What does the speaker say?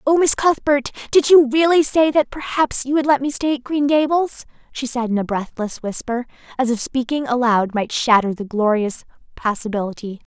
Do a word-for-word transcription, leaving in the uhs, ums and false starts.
"Oh, Miss Cuthbert, did you really say that perhaps you would let me stay at Green Gables?" she said in a breathless whisper, as if speaking aloud might shatter the glorious possibility.